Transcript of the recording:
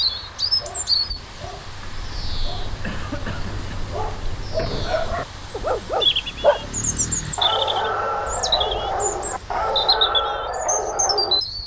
(no speech)